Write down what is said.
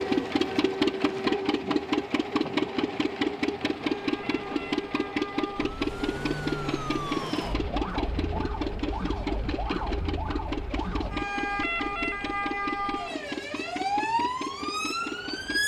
(no speech)